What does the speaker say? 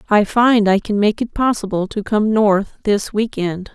I find I can make it possible to come north this weekend.